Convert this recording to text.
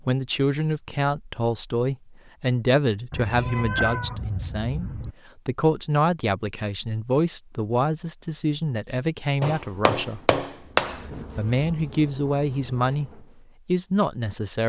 When the children of Count Tolstoy endeavored to have him adjudged insane, the court denied the application and voiced the wisest decision that ever came out of Russia. A man who gives away his money is not necessarily